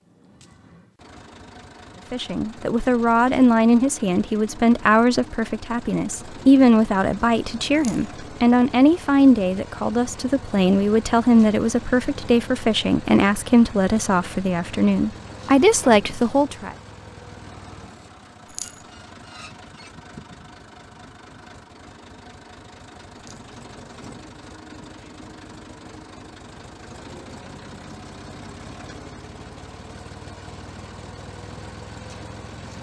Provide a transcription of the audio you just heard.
Fishing, that with a rod and line in his hand he would spend hours of perfect happiness, even without a bite to cheer him. And on any fine day that called us to the plain, we would tell him that it was a perfect day for fishing and ask him to let us off for the afternoon. I disliked the whole trip.